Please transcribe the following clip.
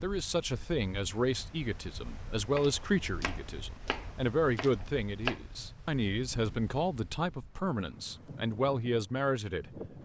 There is such a thing as race egotism, as well as creature egotism, and a very good thing it is. Chinese has been called the type of permanence, and well he has merited it.